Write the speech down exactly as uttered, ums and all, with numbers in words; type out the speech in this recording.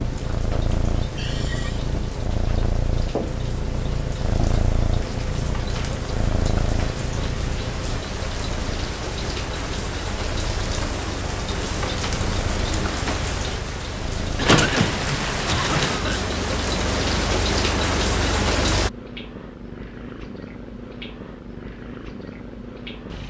(no speech)